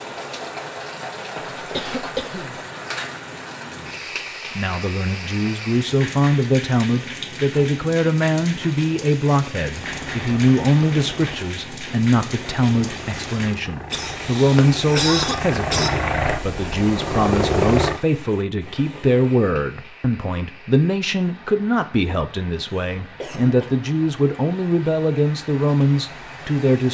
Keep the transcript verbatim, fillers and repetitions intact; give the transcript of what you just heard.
Now the learned Jews grew so fond of their Talmud that they declared a man to be a blockhead if he knew only the Scriptures and not the Talmud explanation. The Roman soldiers hesitated, but the Jews promised most faithfully to keep their word. At one point, the nation could not be helped in this way, and that the Jews would only rebel against the Romans to their destruction.